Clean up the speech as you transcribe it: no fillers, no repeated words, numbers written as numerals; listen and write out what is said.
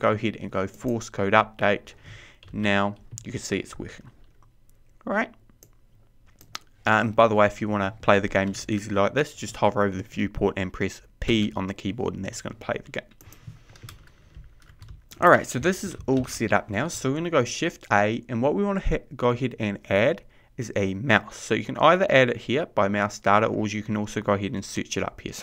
go ahead and go force code update. Now you can see it's working. Alright. And by the way, if you want to play the game just easily like this, just hover over the viewport and press P on the keyboard, and that's going to play the game. Alright, so this is all set up now. So we're going to go Shift A, and what we want to go ahead and add is a mouse. So you can either add it here by mouse data, or you can also go ahead and search it up here. So